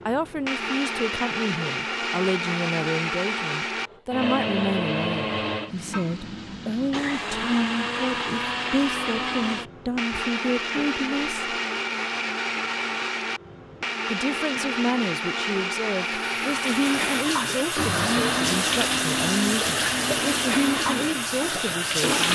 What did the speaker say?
I often refused to accompany him, alleging another engagement, that I might remain alone. He said, "Oh, Tom, what is this that you have done for your greediness?" The difference of manners which he observed was to him an inexhaustible source of instruction and amusement.